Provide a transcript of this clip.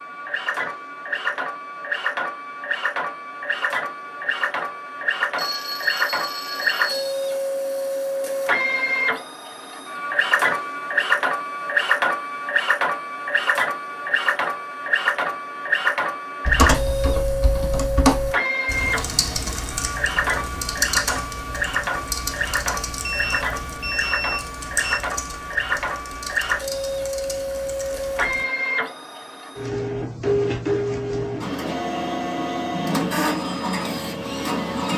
(no speech)